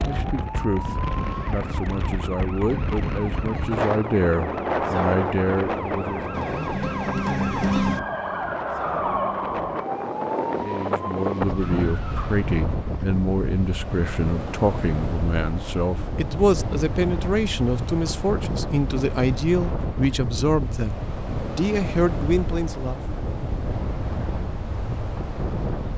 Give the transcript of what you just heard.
I speak truth, not so much as I would, but as much as I dare, and I dare a little more. Age, more liberty of prating, and more indiscretion of talking of a man's self. It was the penetration of two misfortunes into the ideal which absorbed them. Dea heard Gwynplaine's laugh.